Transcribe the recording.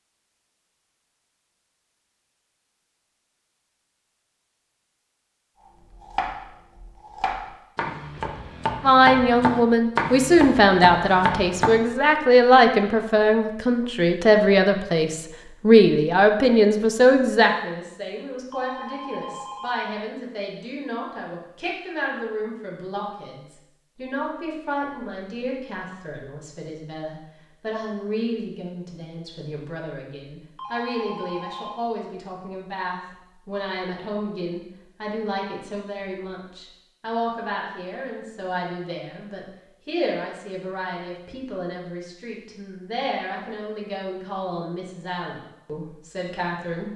Fine, young woman. We soon found out that our tastes were exactly alike in preferring the country to every other place. Really, our opinions were so exactly the same, it was quite ridiculous. By heavens, if they do not, I will kick them out of the room for blockheads. Do not be frightened, my dear Catherine, whispered Isabella, but I'm really going to dance with your brother again. I really believe I shall always be talking of Bath when I am at home again. I do like it so very much. I walk about here, and so I do there, but here I see a variety of people in every street, and there I can only go and call on Mrs. Allen, said Catherine.